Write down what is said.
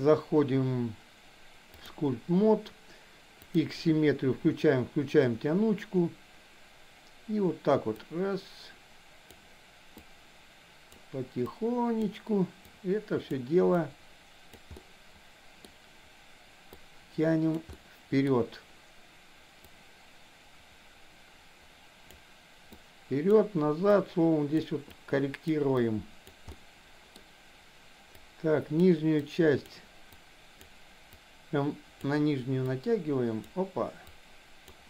Заходим в Sculpt Mode, X-симметрию включаем тянучку. И вот так вот, раз, потихонечку это все дело тянем вперед. Вперед, назад, словом, здесь вот корректируем. Так, нижнюю часть прям на нижнюю натягиваем. Опа.